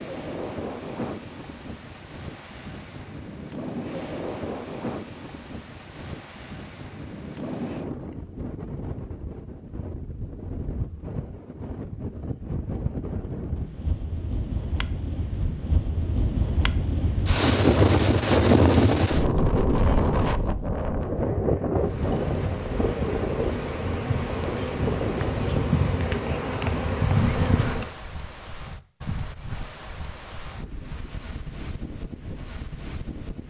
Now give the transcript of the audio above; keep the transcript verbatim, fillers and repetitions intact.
(no speech)